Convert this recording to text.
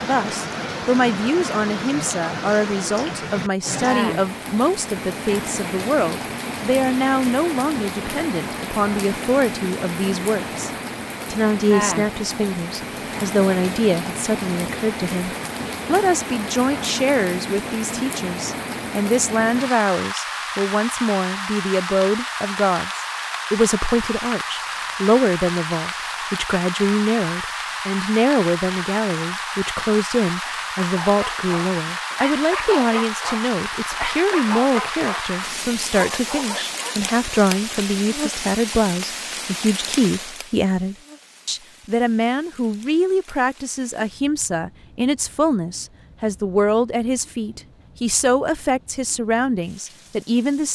Thus, though my views on ahimsa are a result of my study of most of the faiths of the world, they are now no longer dependent upon the authority of these works. Thénardier snapped his fingers, as though an idea had suddenly occurred to him. Let us be joint sharers with these teachers, and this land of ours will once more be the abode of gods. It was a pointed arch, lower than the vault, which gradually narrowed, and narrower than the gallery, which closed in as the vault grew lower. I would like the audience to note its purely moral character from start to finish, and half drawing from beneath his tattered blouse a huge key, he added, that a man who really practices ahimsa in its fullness has the world at his feet. He so affects his surroundings that even the